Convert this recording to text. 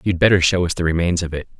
You'd better show us the remains of it.